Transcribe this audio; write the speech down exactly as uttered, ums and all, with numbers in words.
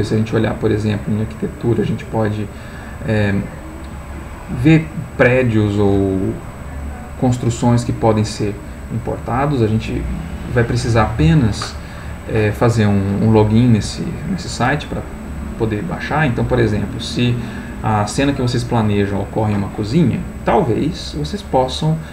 Se a gente olhar, por exemplo, em arquitetura, a gente pode é, ver prédios ou construções que podem ser importados. A gente vai precisar apenas é, fazer um, um login nesse, nesse site para poder baixar. Então, por exemplo, se a cena que vocês planejam ocorre em uma cozinha, talvez vocês possam